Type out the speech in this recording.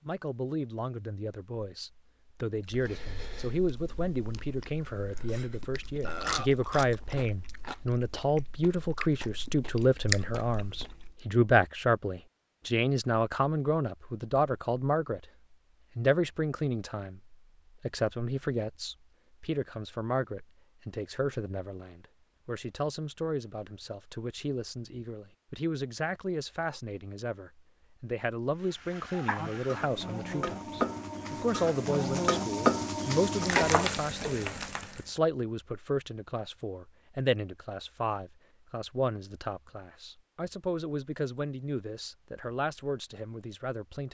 Michael believed longer than the other boys, though they jeered at him. So he was with Wendy when Peter came for her at the end of the first year. She gave a cry of pain, and when the tall, beautiful creature stooped to lift him in her arms, he drew back sharply. Jane is now a common grown-up with a daughter called Margaret. And every spring cleaning time, except when he forgets, Peter comes for Margaret and takes her to the Neverland, where she tells him stories about himself to which he listens eagerly. But he was exactly as fascinating as ever, and they had a lovely spring cleaning in the little house on the treetops. Of course all the boys went to school, and most of them got into class 3, but Slightly was put first into class 4, and then into class 5. Class 1 is the top class. I suppose it was because Wendy knew this that her last words to him were these rather plaintive